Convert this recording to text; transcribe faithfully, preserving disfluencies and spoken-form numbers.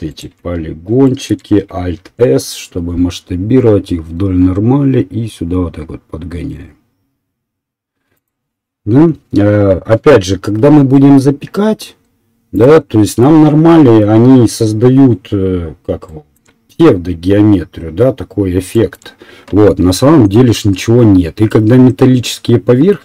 эти полигончики, Alt S, чтобы масштабировать их вдоль нормали, и сюда вот так вот подгоняем. Да? А, опять же, когда мы будем запекать, да, то есть нам нормали, они создают, как его, псевдогеометрию, да, такой эффект. Вот, на самом деле ж ничего нет. И когда металлические поверхности